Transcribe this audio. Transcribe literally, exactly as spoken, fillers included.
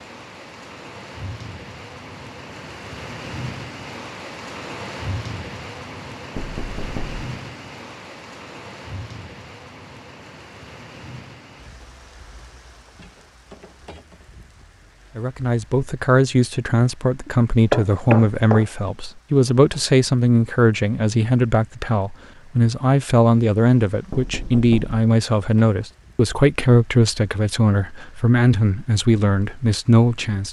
I recognized both the cars used to transport the company to the home of Emery Phelps. He was about to say something encouraging as he handed back the Pell, when his eye fell on the other end of it, which, indeed, I myself had noticed. It was quite characteristic of its owner, for Manton, as we learned, missed no chance